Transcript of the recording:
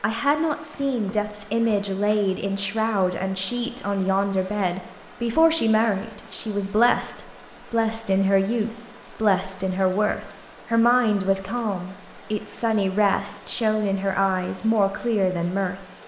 I had not seen death's image laid in shroud and sheet on yonder bed. Before she married, she was blessed, blessed in her youth, blessed in her worth. Her mind was calm, its sunny rest shone in her eyes more clear than mirth.